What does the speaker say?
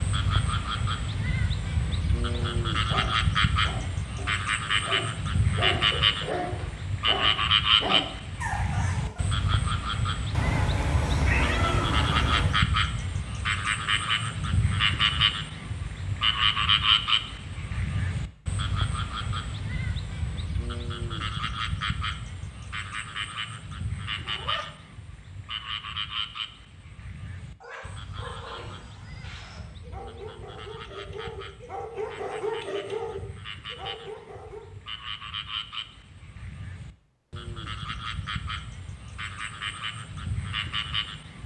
(no speech)